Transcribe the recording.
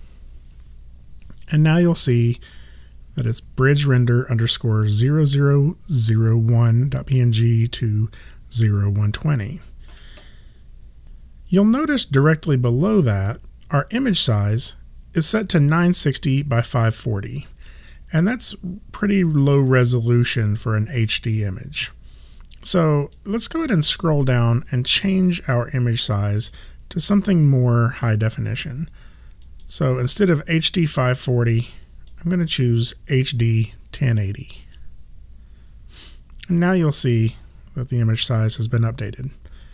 And now you'll see that it's bridge render underscore 0001.png to 0120. You'll notice directly below that our image size is set to 960 by 540, and that's pretty low resolution for an HD image. So let's go ahead and scroll down and change our image size to something more high definition. So instead of HD 540, I'm going to choose HD 1080. And now you'll see that the image size has been updated.